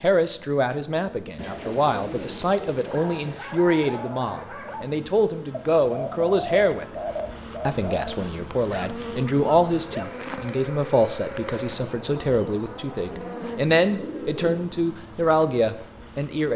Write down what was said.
Harris drew out his map again after a while, but the sight of it only infuriated the mob, and they told him to go and curl his hair with it. Laughing gas 1 year, poor lad, and drew all his teeth, and gave him a false set because he suffered so terribly with toothache. And then it turned to neuralgia and earache.